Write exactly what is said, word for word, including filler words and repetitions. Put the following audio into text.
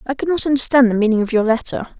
I could not understand the meaning of your letter.